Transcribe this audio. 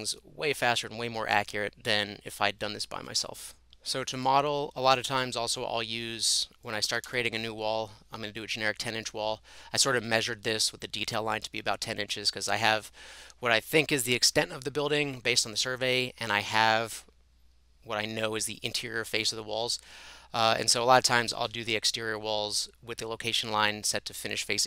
way faster and way more accurate than if I'd done this by myself. So to model, a lot of times also I'll use, when I start creating a new wall, I'm going to do a generic 10-inch wall. I sort of measured this with the detail line to be about 10 inches because I have what I think is the extent of the building based on the survey, and I have what I know is the interior face of the walls. And so a lot of times I'll do the exterior walls with the location line set to finish face